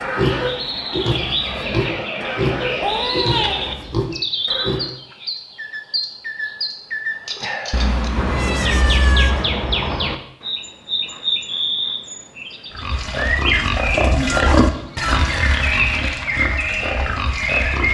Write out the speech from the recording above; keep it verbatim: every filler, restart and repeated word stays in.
(no speech)